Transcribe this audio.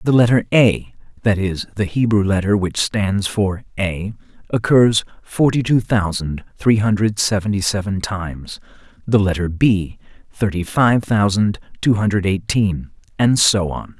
The letter A, that is, the Hebrew letter which stands for A, occurs 42,377 times, the letter B, 35,218, and so on.